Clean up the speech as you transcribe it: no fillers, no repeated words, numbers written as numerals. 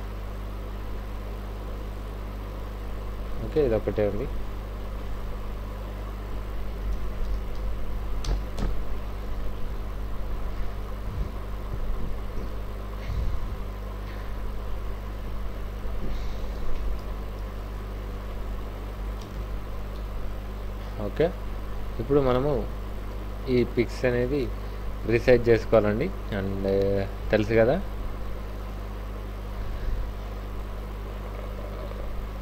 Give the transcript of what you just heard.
Okay, ఇది ఒకటే ఉంది. ఓకే, ఇప్పుడు మనము ఈ పిక్స్ అనేది రీసైజ్ చేసుకోవాలండి. అండ్ తెలుసు కదా,